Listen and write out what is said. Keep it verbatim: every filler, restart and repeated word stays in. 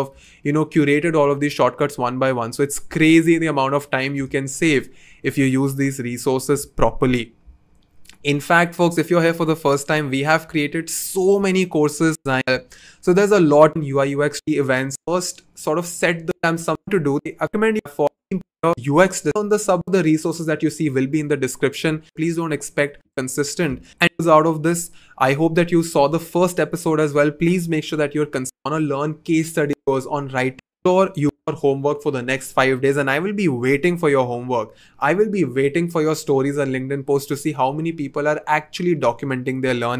of, you know, curated all of these shortcuts one by one. So it's crazy the amount of time you can save if you use these resources properly. In fact, folks, if you're here for the first time, we have created so many courses. So there's a lot in U I U X events. First, sort of set them something to do. I recommend you for U X on the sub. The resources that you see will be in the description. Please don't expect consistent. And out of this, I hope that you saw the first episode as well. Please make sure that you're consistent on learn case studies on writing or your homework for the next five days. And I will be waiting for your homework. I will be waiting for your stories and LinkedIn posts to see how many people are actually documenting their learning.